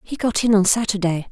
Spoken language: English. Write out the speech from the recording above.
He got in on Saturday.